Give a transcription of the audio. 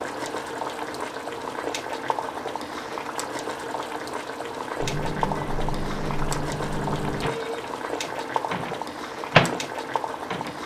(no speech)